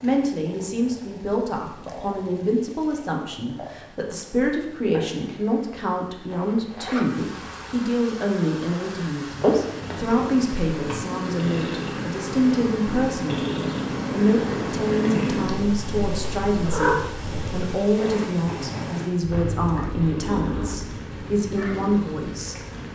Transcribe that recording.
Mentally, he seems to be built up upon an invincible assumption that the spirit of creation cannot count beyond 2. He deals only in alternatives. Throughout these papers sounds a note, a distinctive and personal note, a note that tends at times towards stridency, when all that is not, as these words are in italics, is in one voice.